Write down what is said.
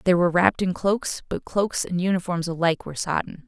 They were wrapped in cloaks, but cloaks and uniforms alike were sodden.